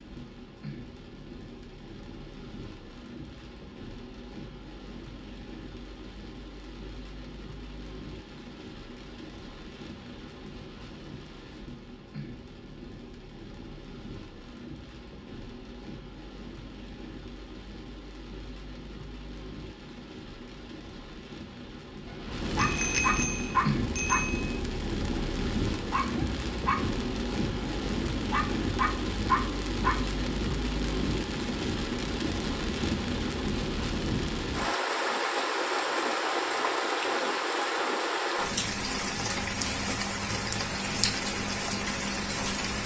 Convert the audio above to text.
(no speech)